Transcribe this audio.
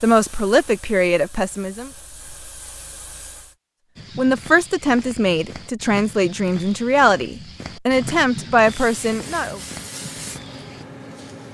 the most prolific period of pessimism, when the first attempt is made to translate dreams into reality, an attempt by a person not